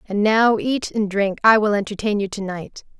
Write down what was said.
And now eat and drink, I will entertain you tonight.